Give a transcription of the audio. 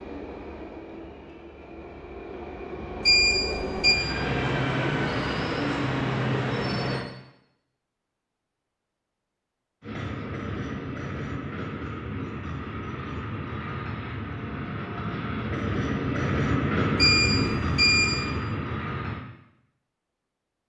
(no speech)